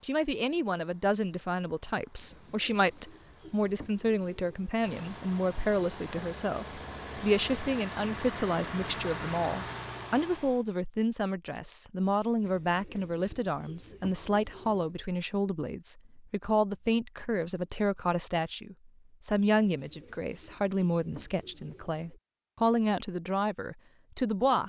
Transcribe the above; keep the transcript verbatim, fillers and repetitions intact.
She might be any one of a dozen definable types, or she might, more disconcertingly to her companion, and more perilously to herself, be a shifting and uncrystallized mixture of them all. Under the folds of her thin summer dress, the modelling of her back and of her lifted arms, and the slight hollow between her shoulder blades, recalled the faint curves of a terra cotta statue, some young image of grace hardly more than sketched in the clay. Calling out to the driver, "To the Bois!"